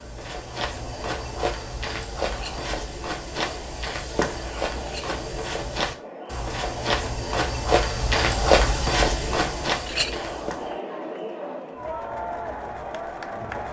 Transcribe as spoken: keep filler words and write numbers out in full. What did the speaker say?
(no speech)